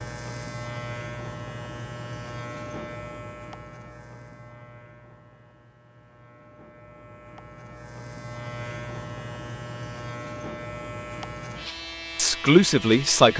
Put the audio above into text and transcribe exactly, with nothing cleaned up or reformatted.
Exclusively Psycho